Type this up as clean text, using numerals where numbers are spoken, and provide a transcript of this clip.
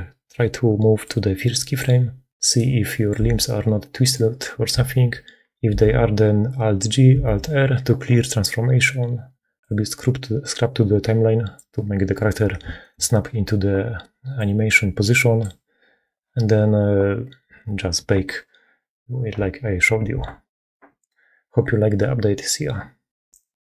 Try to move to the first keyframe, see if your limbs are not twisted or something. If they are, then Alt-G, Alt-R to clear transformation. Maybe scrub to the timeline to make the character snap into the animation position, and then just bake it like I showed you. Hope you like the update. See ya.